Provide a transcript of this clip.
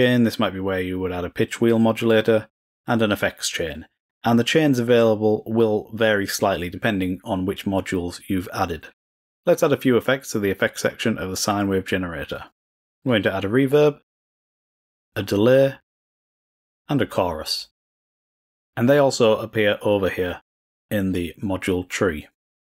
This might be where you would add a pitch wheel modulator and an effects chain. And the chains available will vary slightly depending on which modules you've added. Let's add a few effects to the effects section of the sine wave generator. I'm going to add a reverb, a delay, and a chorus. And they also appear over here in the module tree.